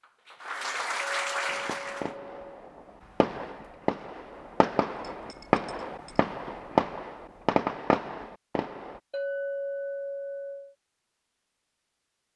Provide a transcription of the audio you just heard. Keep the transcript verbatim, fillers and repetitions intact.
(no speech)